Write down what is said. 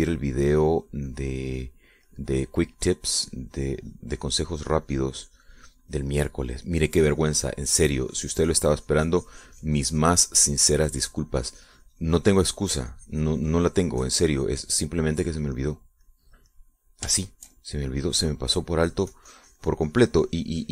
el video de Quick Tips, de consejos rápidos del miércoles. Mire qué vergüenza, en serio, si usted lo estaba esperando, mis más sinceras disculpas. No tengo excusa, no la tengo, en serio, es simplemente que se me olvidó. Así, se me olvidó, se me pasó por alto por completo y